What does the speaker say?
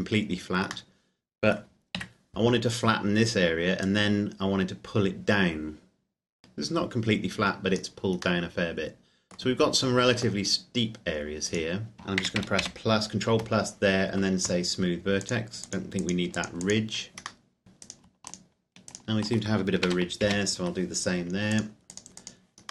completely flat, but I wanted to flatten this area and then I wanted to pull it down. It's not completely flat, but it's pulled down a fair bit. So we've got some relatively steep areas here, and I'm just going to press Control plus there and then say smooth vertex. Don't think we need that ridge. And we seem to have a bit of a ridge there, so I'll do the same there.